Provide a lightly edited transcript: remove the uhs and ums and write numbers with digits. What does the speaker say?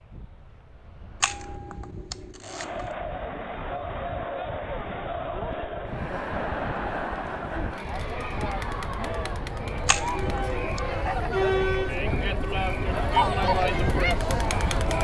(no speech)